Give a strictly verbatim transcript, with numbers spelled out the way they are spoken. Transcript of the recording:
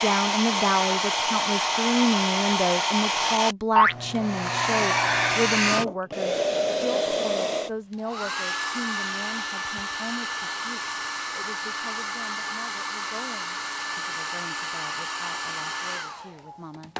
down in the valley the countless gleaming windows and the tall black chimneys showed where the mill workers still toiled, those mill workers whom the man had sent home with the fruit. It was because of them that Margaret was going, because of her going to bed without a last word or two with Mama.